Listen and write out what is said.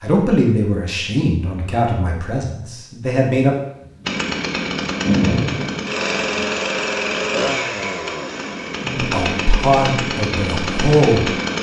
I don't believe they were ashamed on account of my presence. They had made up... a part of the whole